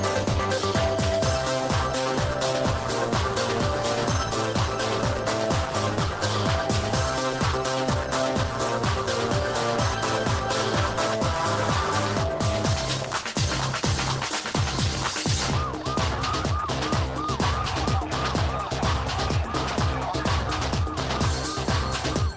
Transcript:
(no speech)